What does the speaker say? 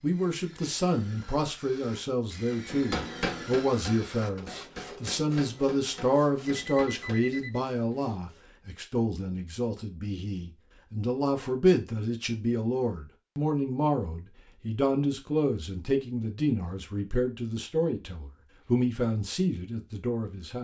We worship the sun and prostrate ourselves thereto, O Wazir Faris. The sun is but a star of the stars created by Allah, extolled and exalted be He, and Allah forbid that it should be a lord. Morning morrowed, he donned his clothes and taking the dinars repaired to the story teller, whom he found seated at the door of his house.